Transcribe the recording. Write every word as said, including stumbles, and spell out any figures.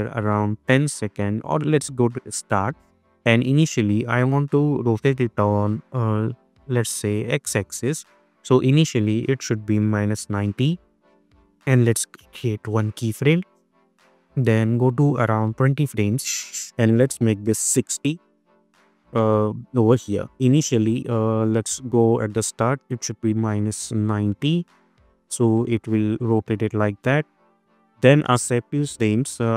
around ten seconds, or let's go to start. And initially I want to rotate it on uh, let's say x-axis. So initially it should be minus ninety, and let's create one keyframe. Then go to around twenty frames and let's make this sixty uh, over here. Initially uh, let's go at the start, it should be minus ninety, so it will rotate it like that. Then our C P U frames uh,